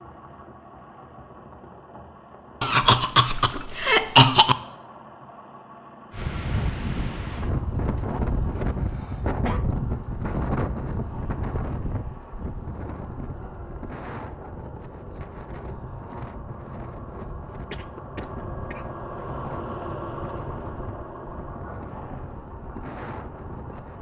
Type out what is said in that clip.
(no speech)